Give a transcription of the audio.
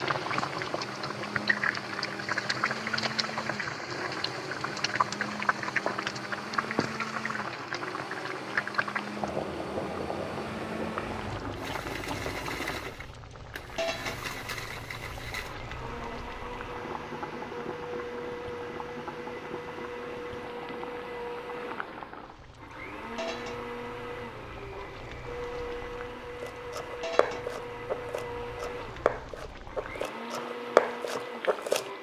(no speech)